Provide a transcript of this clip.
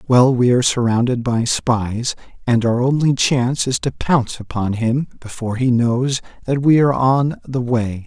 Well, we are surrounded by spies, and our only chance is to pounce upon him before he knows that we are on the way.